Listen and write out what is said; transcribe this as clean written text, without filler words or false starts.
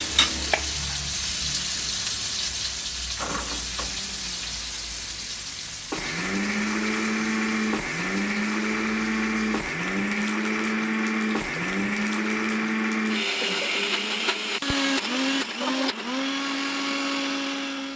(no speech)